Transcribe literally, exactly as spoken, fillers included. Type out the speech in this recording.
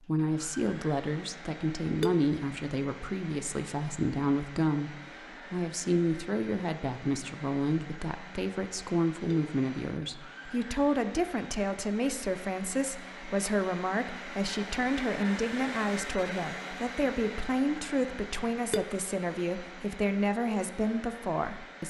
When I have sealed letters that contain money after they were previously fastened down with gum, I have seen you throw your head back, Mister Roland, with that favorite scornful movement of yours. You told a different tale to me, Sir Francis, was her remark as she turned her indignant eyes toward him. Let there be plain truth between us at this interview, if there never has been before.